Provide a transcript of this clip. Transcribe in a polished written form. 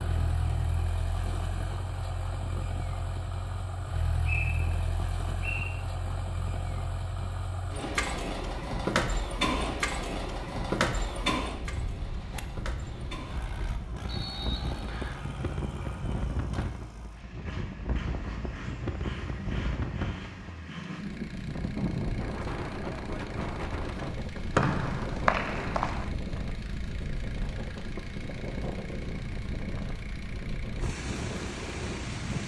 (no speech)